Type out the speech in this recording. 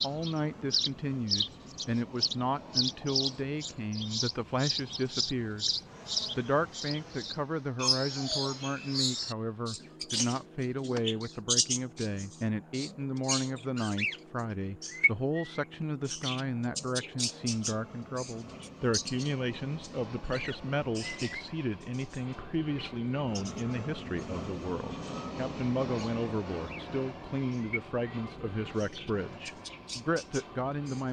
All night this continued, and it was not until day came that the flashes disappeared. The dark bank that covered the horizon toward Martinique, however, did not fade away with the breaking of day, and at 8 in the morning of the 9th, Friday, the whole section of the sky in that direction seemed dark and troubled. Their accumulations of the precious metals exceeded anything previously known in the history of the world. Captain Muggle went overboard, still clinging to the fragments of his wrecked bridge. The grit that got into my